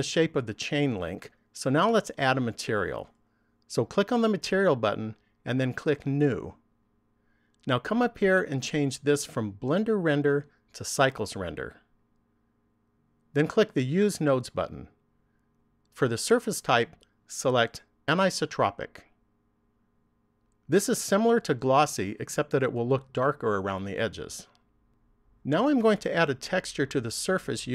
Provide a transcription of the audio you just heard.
the shape of the chain link. So now let's add a material. So click on the material button and then click New. Now come up here and change this from Blender Render to Cycles Render. Then click the Use Nodes button. For the surface type, select Anisotropic. This is similar to glossy, except that it will look darker around the edges. Now I'm going to add a texture to the surface